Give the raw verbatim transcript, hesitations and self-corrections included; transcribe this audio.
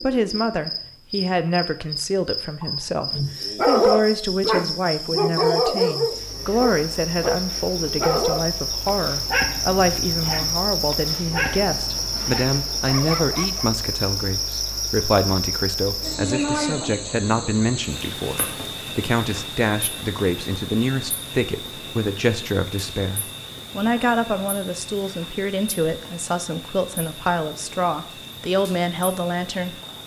But his mother, he had never concealed it from himself, had glories to which his wife would never attain, glories that had unfolded against a life of horror, a life even more horrible than he had guessed. "Madame, I never eat muscatel grapes," replied Monte Cristo, as if the subject had not been mentioned before. The Countess dashed the grapes into the nearest thicket with a gesture of despair. "When I got up on one of the stools and peered into it, I saw some quilts and a pile of straw. The old man held the lantern,